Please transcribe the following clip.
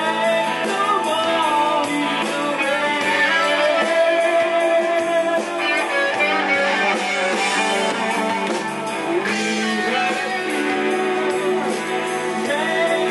(no speech)